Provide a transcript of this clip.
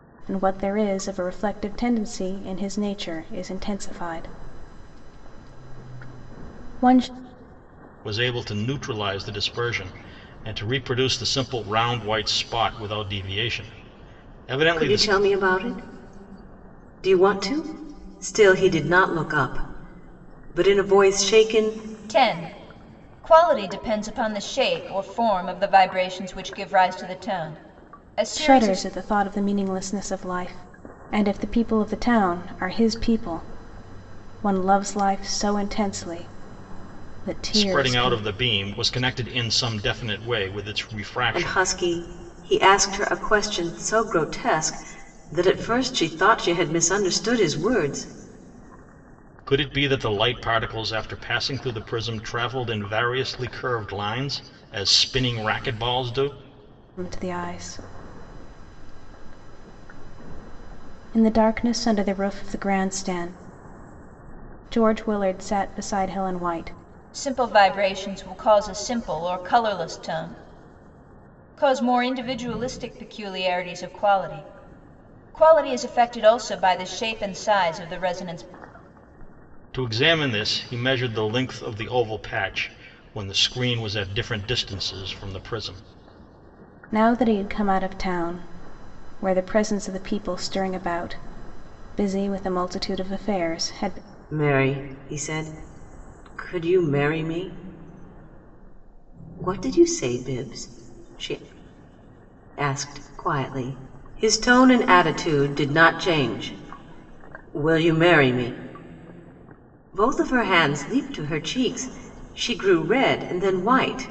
and what there is of a reflective tendency in his nature is intensified. One was able to neutralize the dispersion and to reproduce the simple round white spot without deviation. Evidently, could you tell me about it? Do you want to? Still, he did not look up, but in a voice shaken. 10. Quality depends upon the shape or form of the vibrations which give rise to the tone. Shudders at the thought of the meaninglessness of life, and if the people of the town are his people, one loves life so intensely that tears spreading out of the beam was connected in some definite way with its refraction. And Husky, he asked her a question so grotesque that at first she thought she had misunderstood his words. Could it be that the light particles, after passing through the prism, traveled in variously curved lines, as spinning racquetballs do? To the eyes. In the darkness under the roof of the grandstand, George Willard sat beside Helen White. Simple vibrations will cause a simple or colorless tone, cause more individualistic peculiarities of quality. Quality is affected also by the shape and size of the resonance. To examine this, he measured the length of the oval patch when the screen was at different distances from the prism. Now that he had come out of town, where the presence of the people stirring about, busy with a multitude of affairs, had been... Mary, he said, could you marry me? What did you say, Bibbs? She asked quietly. His tone and attitude did not change. Will you marry me? Both of her hands leaped to her cheeks. She grew red and then white.